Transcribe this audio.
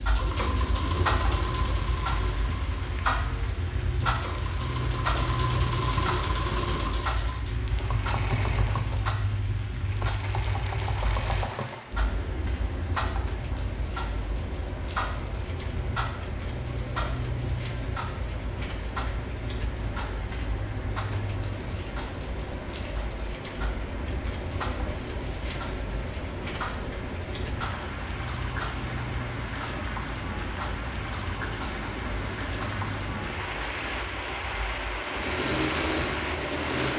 (no speech)